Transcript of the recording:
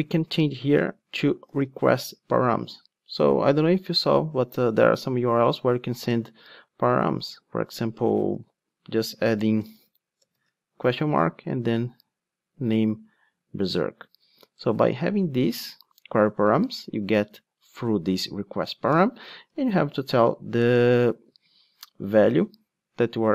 we can change here to request params. So I don't know if you saw, but there are some URLs where you can send params. For example, just adding question mark and then name Berserk. So by having this query params, you get through this request param, and you have to tell the value that you are